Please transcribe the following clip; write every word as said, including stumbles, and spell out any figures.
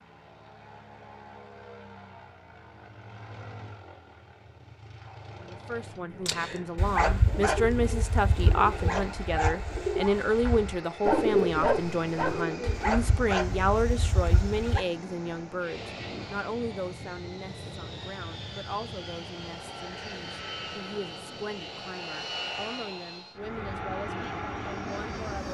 First one who happens along. Mister and Missus Tufty often hunt together, and in early winter the whole family often join in the hunt. In spring, Yowler destroys many eggs and young birds, not only those found in nests on the ground, but also those in nests in trees, for he is a splendid climber. All among them, women as well as men, and one or other